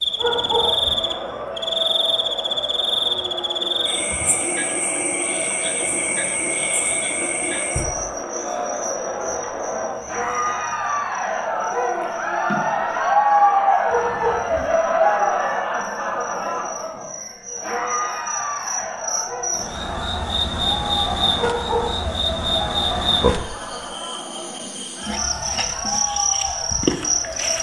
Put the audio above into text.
(no speech)